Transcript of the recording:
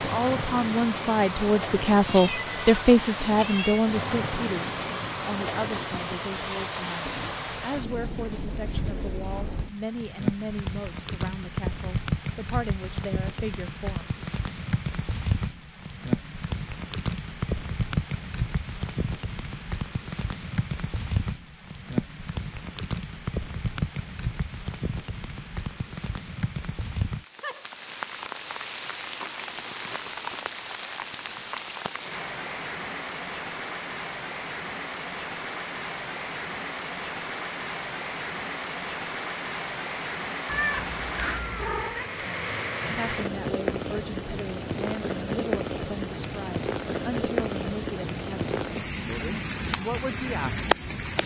all upon one side towards the castle their faces have and go unto Sir Peter's, on the other side they go towards the knight. As wherefore the protection of the walls, many and many moats surround the castles, departing which they are a figure formed. Passing that way, the Virgin of Italy stands in the middle of the plain described, until and naked of inhabitants. What would he ask?